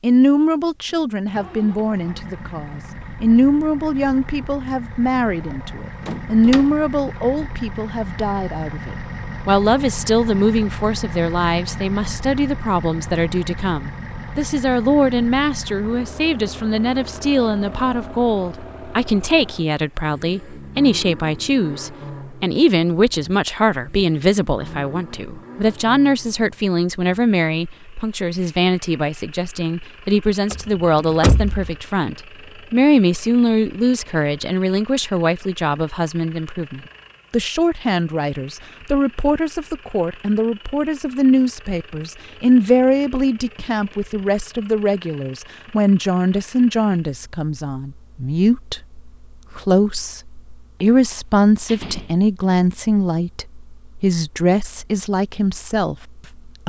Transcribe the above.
innumerable children have been born into the cause, innumerable young people have married into it, innumerable old people have died out of it. While love is still the moving force of their lives, they must study the problems that are due to come. This is our Lord and Master who has saved us from the net of steel and the pot of gold. I can take, he added proudly, any shape I choose, and even, which is much harder, be invisible if I want to. But if John nurses hurt feelings whenever Mary punctures his vanity by suggesting that he presents to the world a less than perfect front, Mary may soon lose courage and relinquish her wifely job of husband improvement. The shorthand writers, the reporters of the court, and the reporters of the newspapers invariably decamp with the rest of the regulars when Jaundice and Jarndyce comes on. Mute, close, irresponsive to any glancing light, his dress is like himself,